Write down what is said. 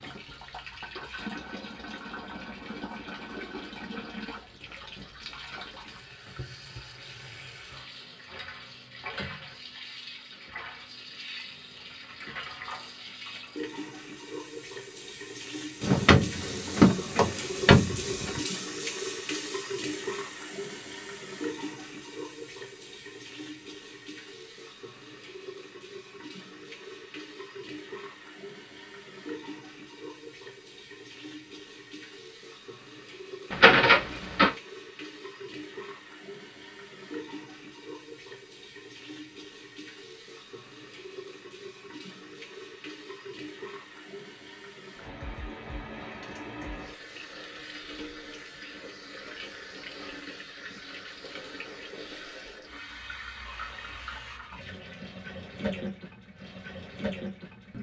(no speech)